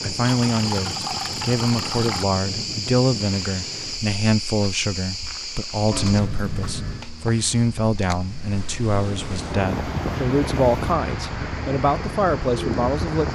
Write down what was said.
I finally unyoked, gave him a quart of lard, a gill of vinegar, and a handful of sugar, but all to no purpose, for he soon fell down, and in 2 hours was dead. The roots of all kinds, and about the fireplace were bottles of liquid